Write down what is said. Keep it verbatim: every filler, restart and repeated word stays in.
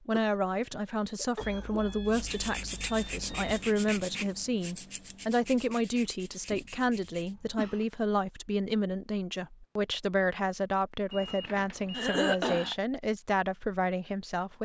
When I arrived, I found her suffering from one of the worst attacks of typhus I ever remember to have seen, and I think it my duty to state candidly that I believe her life to be in imminent danger. Which the bird has adopted with advancing civilization is that of providing himself with